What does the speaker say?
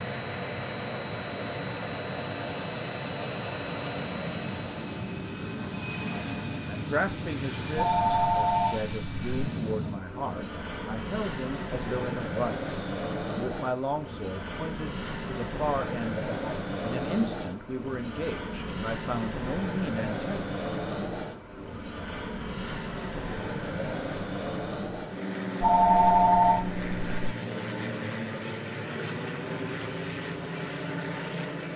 And grasping his wrist as the dagger flew toward my heart, I held him as though in a vice, and with my longsword pointed to the far end of the height. In an instant we were engaged, and I found no mean antagonist.